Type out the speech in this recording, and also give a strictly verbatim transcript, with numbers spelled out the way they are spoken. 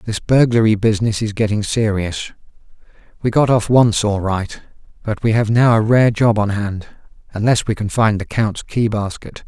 This burglary business is getting serious. We got off once all right, but we have now a rare job on hand, unless we can find the Count's key basket.